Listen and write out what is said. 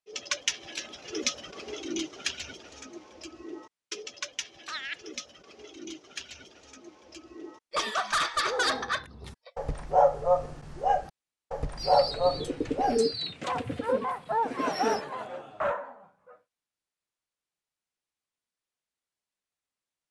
(no speech)